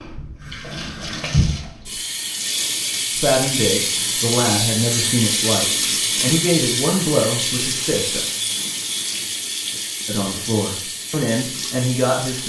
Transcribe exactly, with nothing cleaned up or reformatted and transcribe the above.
Fat and big, the lad had never seen its like, and he gave it one blow with his fist. It on the floor. Went in, and he got his